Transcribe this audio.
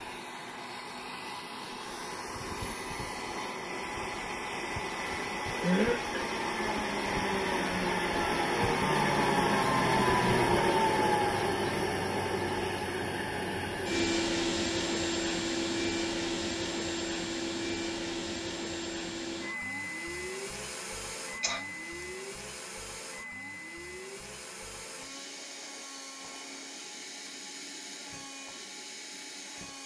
(no speech)